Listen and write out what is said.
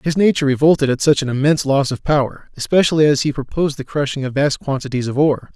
His nature revolted at such an immense loss of power, especially as he proposed the crushing of vast quantities of ore.